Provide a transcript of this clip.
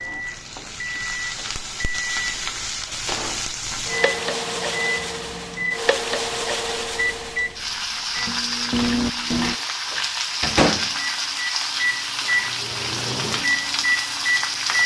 (no speech)